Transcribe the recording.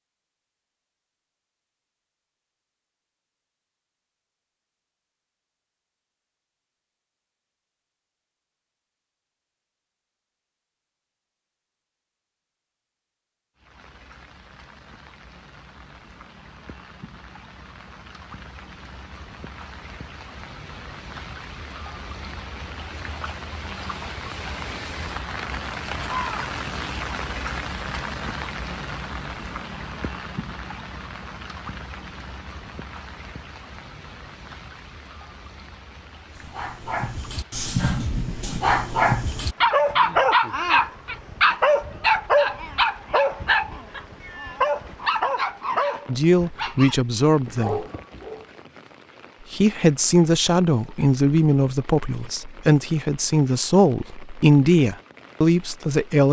Deal which absorbed them. He had seen the shadow in the women of the populace, and he had seen the soul in Dea. Eclipsed the